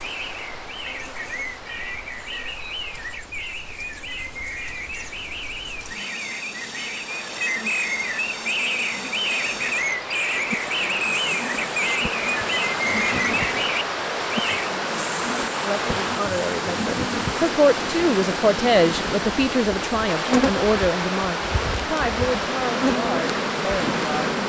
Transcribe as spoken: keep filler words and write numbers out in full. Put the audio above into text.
Her court, too, was a cortege, with the features of a triumph, an order and a march. Five Lord Charles Guard, very large.